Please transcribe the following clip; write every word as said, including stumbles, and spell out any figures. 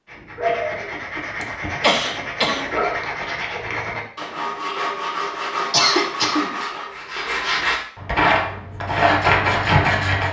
(no speech)